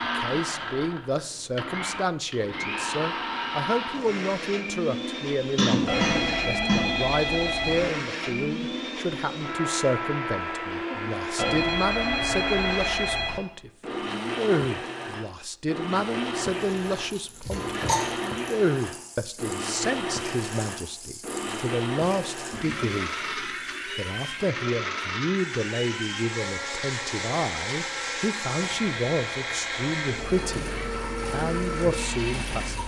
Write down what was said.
Case being thus circumstantiated, sir, I hope you will not interrupt me any longer, lest my rivals here in the field should happen to circumvent me. Lasted, madam, said the luscious pontiff. Oh, lasted, madam, said the luscious pontiff. Oh, best incensed his majesty to the last degree. But after he had viewed the lady with an attentive eye, he found she was extremely pretty, and was soon fascinated.